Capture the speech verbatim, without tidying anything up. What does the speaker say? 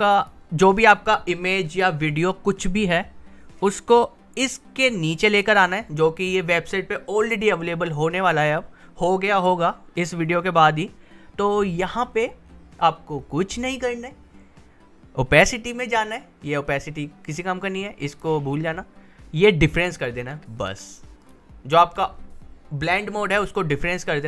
आपका जो भी आपका इमेज या वीडियो कुछ भी है उसको इसके नीचे लेकर आना है, जो कि ये वेबसाइट पे ऑलरेडी अवेलेबल होने वाला है, अब हो गया होगा इस वीडियो के बाद ही। तो यहाँ पे आपको कुछ नहीं करना है, ओपेसिटी में जाना है। ये ओपेसिटी किसी काम का नहीं है, इसको भूल जाना, ये डिफरेंस कर देना है बस। जो आपका ब्लेंड मोड है उसको डिफरेंस कर देना।